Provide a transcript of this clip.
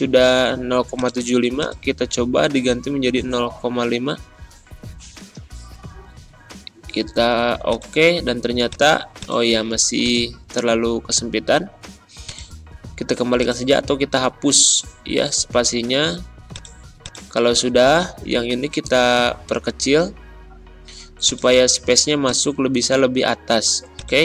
sudah 0,75, kita coba diganti menjadi 0,5. Kita oke, dan ternyata oh ya masih terlalu kesempitan. Kita kembalikan saja atau kita hapus ya spasinya. Kalau sudah, yang ini kita perkecil supaya space-nya masuk bisa lebih atas.